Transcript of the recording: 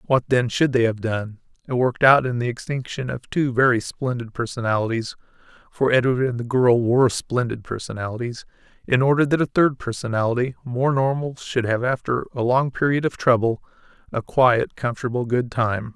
What then should they have done? It worked out in the extinction of two very splendid personalities, for Edward and the girl were splendid personalities, in order that a third personality, more normal, should have, after a long period of trouble, a quiet, comfortable, good time.